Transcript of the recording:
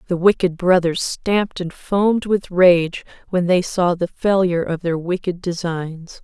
The wicked brothers stamped and foamed with rage when they saw the failure of their wicked designs.